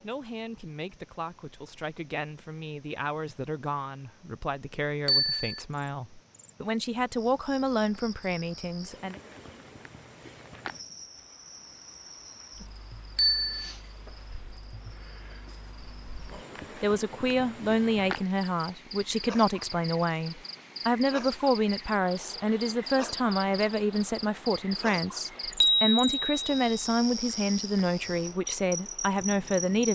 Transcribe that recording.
"No hand can make the clock which will strike again for me the hours that are gone," replied the carrier with a faint smile. But when she had to walk home alone from prayer meetings and there was a queer, lonely ache in her heart, which she could not explain away. I have never before been at Paris, and it is the first time I have ever even set my foot in France. And Monte Cristo made a sign with his hand to the notary, which said, "I have no further need of